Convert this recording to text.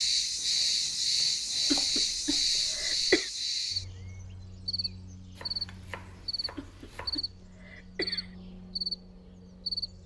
(no speech)